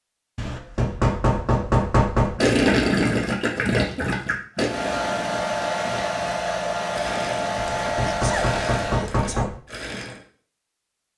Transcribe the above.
(no speech)